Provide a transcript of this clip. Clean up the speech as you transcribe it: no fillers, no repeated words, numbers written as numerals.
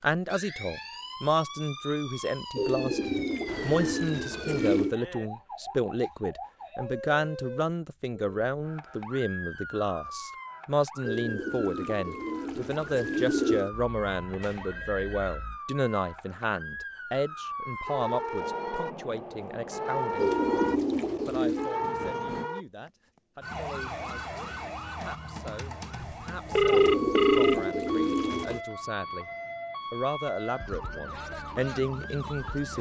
And as he talked, Marston drew his empty glass cube, moistened his finger with a little spilt liquid, and began to run the finger round the rim of the glass. Marston leaned forward again, with another gesture Romoran remembered very well, dinner knife in hand, edge and palm upwards, punctuating and expounding. But I thought you said you knew that. Had followed Perhaps so, Romoran agreed, a little sadly. A rather elaborate one, ending inconclusively